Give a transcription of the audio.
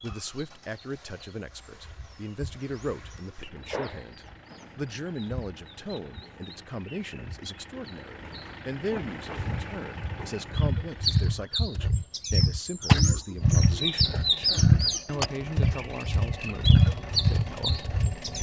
With the swift, accurate touch of an expert, the investigator wrote in the Pitman shorthand. The German knowledge of tone and its combinations is extraordinary, and their music, in turn, is as complex as their psychology, and as simple as the improvisation of the child. No occasion to trouble ourselves to move, said Noah.